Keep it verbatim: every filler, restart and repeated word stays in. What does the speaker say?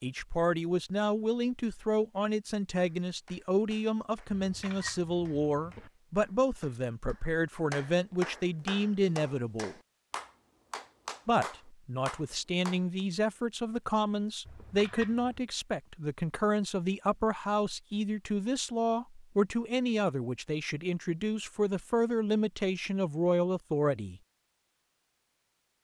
Each party was now willing to throw on its antagonist the odium of commencing a civil war, but both of them prepared for an event which they deemed inevitable. But, notwithstanding these efforts of the Commons, they could not expect the concurrence of the Upper House either to this law or to any other which they should introduce for the further limitation of royal authority.